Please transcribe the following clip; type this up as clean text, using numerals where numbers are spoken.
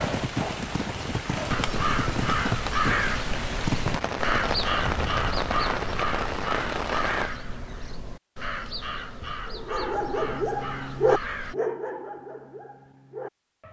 (no speech)